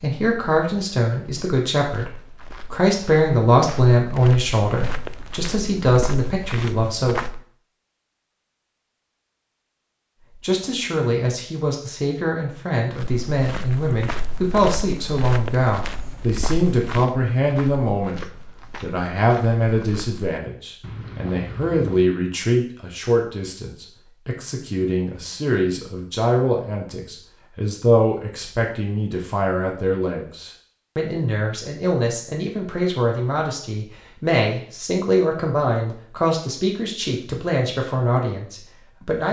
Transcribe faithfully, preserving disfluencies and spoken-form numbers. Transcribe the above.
and here carved in stone is the Good Shepherd, Christ bearing the lost lamb on his shoulder, just as he does in the picture you love so. Just as surely as he was the Savior and friend of these men and women who fell asleep so long ago. They seemed to comprehend in a moment that I have them at a disadvantage, and they hurriedly retreat a short distance, executing a series of gyral antics as though expecting me to fire at their legs. In nerves and illness and even praiseworthy modesty may, singly or combined, cause the speaker's cheek to blanch before an audience, but neither